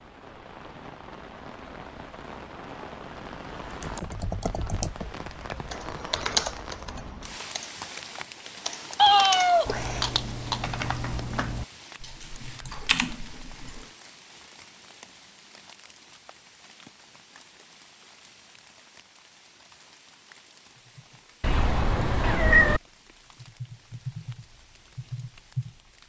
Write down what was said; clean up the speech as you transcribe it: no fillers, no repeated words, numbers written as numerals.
(no speech)